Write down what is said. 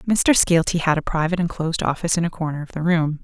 Mr. Skeelty had a private enclosed office in a corner of the room.